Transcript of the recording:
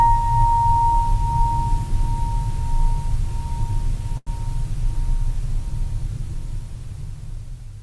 (no speech)